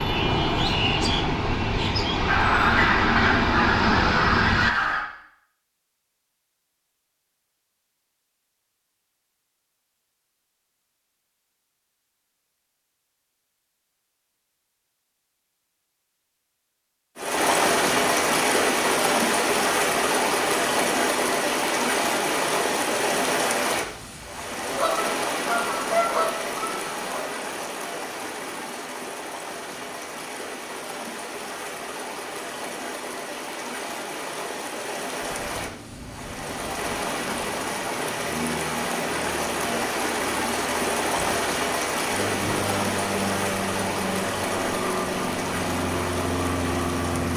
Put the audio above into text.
(no speech)